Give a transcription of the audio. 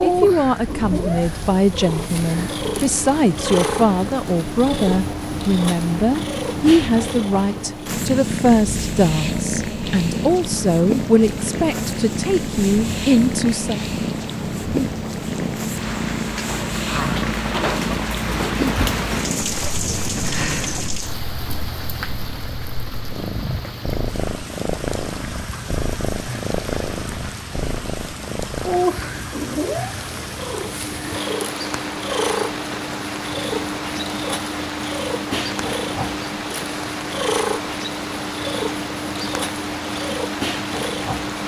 If you are accompanied by a gentleman besides your father or brother, remember he has the right to the first dance and also will expect to take you into some.